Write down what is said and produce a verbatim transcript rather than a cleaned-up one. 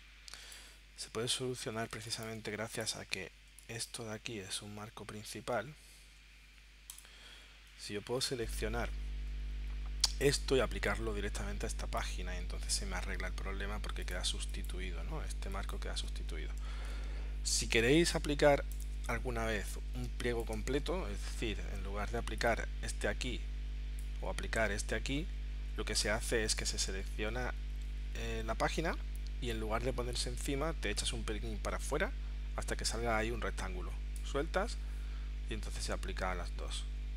se puede solucionar precisamente gracias a que esto de aquí es un marco principal. Si yo puedo seleccionar esto y aplicarlo directamente a esta página, y entonces se me arregla el problema porque queda sustituido, ¿no? Este marco queda sustituido. Si queréis aplicar alguna vez un pliego completo, es decir, en lugar de aplicar este aquí o aplicar este aquí, lo que se hace es que se selecciona eh, la página y en lugar de ponerse encima te echas un pelín para afuera hasta que salga ahí un rectángulo, sueltas y entonces se aplica a las dos.